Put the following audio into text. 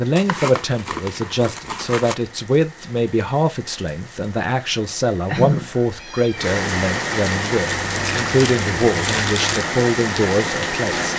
The length of a temple is adjusted so that its width may be half its length and the actual cella 1/4 greater in length than in width, including the wall in which the folding doors are placed.